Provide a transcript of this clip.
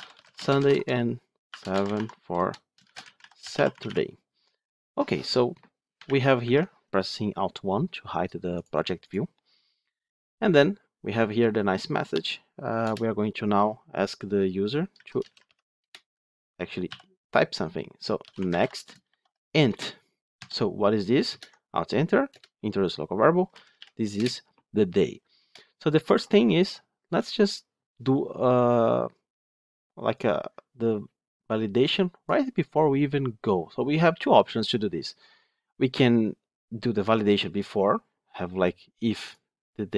Sunday and 7 for Saturday. Okay, so we have here pressing Alt 1 to hide the project view. And then we have here the nice message. We are going to now ask the user to actually type something. So next int. So what is this? Alt enter, introduce local variable. This is the day. So the first thing is, let's just do the validation right before we even go. So we have two options to do this. We can do the validation before, have like if the